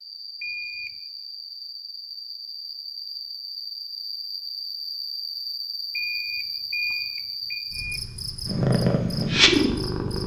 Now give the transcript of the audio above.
(no speech)